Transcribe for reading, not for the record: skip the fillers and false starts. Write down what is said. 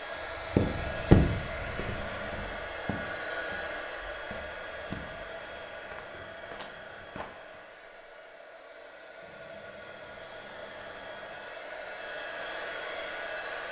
(no speech)